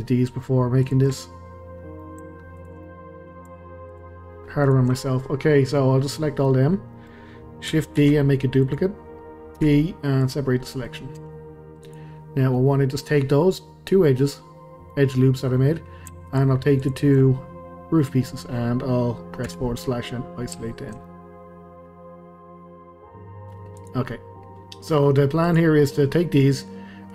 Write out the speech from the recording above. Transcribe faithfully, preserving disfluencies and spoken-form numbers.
these before making this. Harder on myself. Okay, so I'll just select all them. Shift D and make a duplicate. D and separate the selection. Now we'll want to just take those two edges, edge loops that I made, and I'll take the two roof pieces and I'll press forward slash and isolate them. Okay, so the plan here is to take these